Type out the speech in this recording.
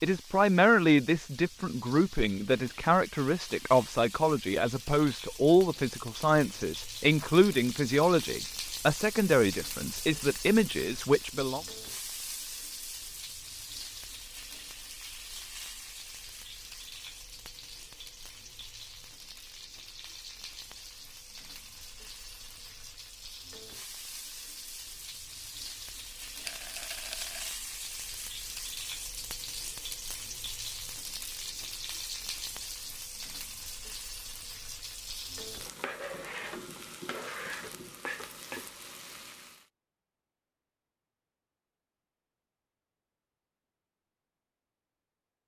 It is primarily this different grouping that is characteristic of psychology as opposed to all the physical sciences, including physiology. A secondary difference is that images which belong